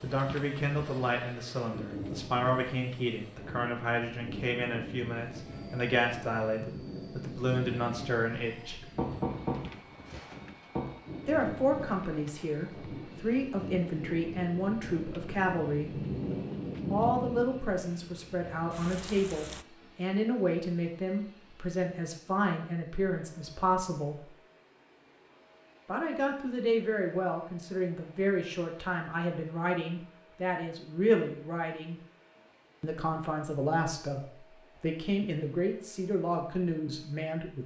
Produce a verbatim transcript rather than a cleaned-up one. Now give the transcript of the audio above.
The doctor rekindled the light in the cylinder. The spiral became heated, the current of hydrogen came in a few minutes, and the gas dilated. But the balloon did not stir an inch. "There are four companies here, three of infantry and one troop of cavalry. All the little presents were spread out on a table, and in a way to make them present as fine an appearance as possible. But I got through the day very well, considering the very short time I had been riding, that is, really riding, in the confines of Alaska. They came in the great cedar log canoes manned with